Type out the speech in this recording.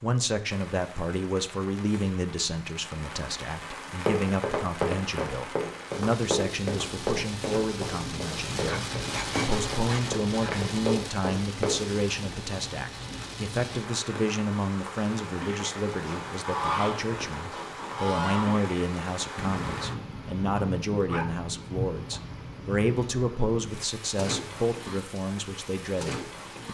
One section of that party was for relieving the dissenters from the Test Act and giving up the Comprehension Bill. Another section was for pushing forward the Comprehension Bill, postponing to a more convenient time the consideration of the Test Act. The effect of this division among the Friends of Religious Liberty was that the High Churchmen, though a minority in the House of Commons and not a majority in the House of Lords, were able to oppose with success both the reforms which they dreaded.